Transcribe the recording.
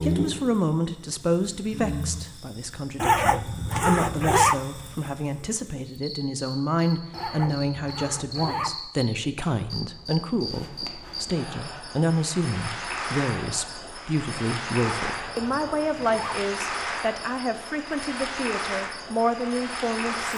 Kit was for a moment disposed to be vexed by this contradiction, and not the less so from having anticipated it in his own mind and knowing how just it was. Then is she kind and cool, stately and unassuming, various, beautifully willful. My way of life is that I have frequented the theatre more than you formerly see.